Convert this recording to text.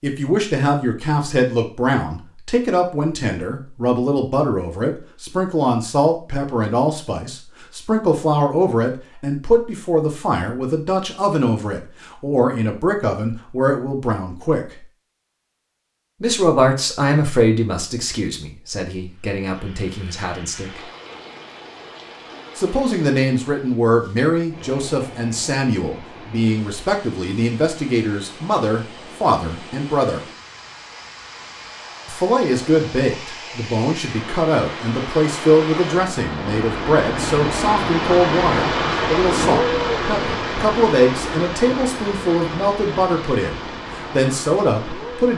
If you wish to have your calf's head look brown, take it up when tender, rub a little butter over it, sprinkle on salt, pepper, and allspice, sprinkle flour over it, and put before the fire with a Dutch oven over it, or in a brick oven where it will brown quick. "Miss Robarts, I am afraid you must excuse me," said he, getting up and taking his hat and stick. Supposing the names written were Mary, Joseph, and Samuel, being respectively the investigator's mother, father, and brother. Filet is good baked. The bone should be cut out and the place filled with a dressing made of bread soaked soft in cold water, a little salt, pepper, a couple of eggs, and a tablespoonful of melted butter put in. Then sew it up, put it